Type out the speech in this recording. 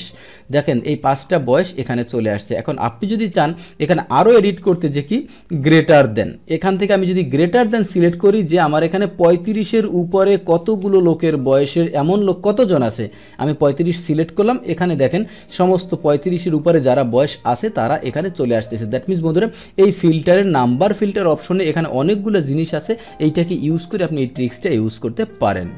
দেখেন এই 5টা বয়স এখানে চলে আসছে। এখন আপনি যদি চান এখানে আরও এডিট করতে যে কি গ্রেটার দেন, এখান থেকে আমি যদি গ্রেটার দেন সিলেক্ট করি যে আমার এখানে 35-এর উপরে কতগুলো লোকের বয়সের এমন লোক কতজন আছে, আমি 35 সিলেক্ট করলাম। এখানে দেখেন সমস্ত 35-এর উপরে যারা বয়স আছে তারা এখানে চলে আসতেছে। দ্যাট মিনস বন্ধুরা এই ফিল্টারের নাম্বার ফিল্টার অপশনে এখানে অনেকগুলো জিনিস আছে, এইটাকে ইউজ করে আপনি এই ট্রিক্সটা ইউজ করতে পারেন।